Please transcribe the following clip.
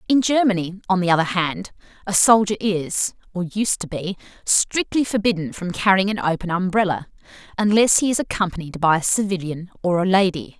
In Germany, on the other hand, a soldier is, or used to be, strictly forbidden from carrying an open umbrella, unless he is accompanied by a civilian or a lady.